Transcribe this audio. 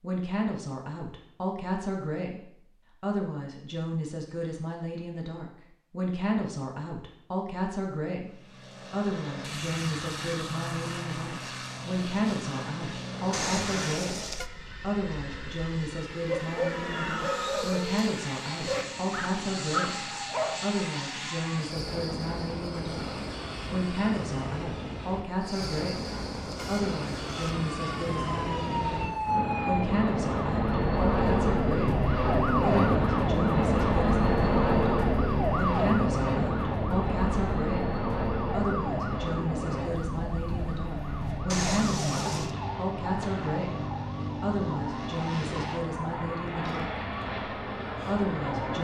When candles are out, all cats are grey. Otherwise, Joan is as good as my lady in the dark. When candles are out, all cats are grey. Otherwise, Joan is as good as my lady in the dark. When candles are out, all cats are grey. Otherwise, Joan is as good as my lady in the dark. When candles are out, all cats are grey. Otherwise, Joan is as good as my lady in the dark. When candles are out, all cats are grey. Otherwise, Joan is as good as my lady in the dark. When candles are out, all cats are grey. Otherwise, Joan is as good as my lady in the dark. When candles are out, all cats are grey. Otherwise, Joan is as good as my lady in the dark. When candles are out, all cats are grey. Otherwise, Joan is as good as my lady in the dark. Otherwise,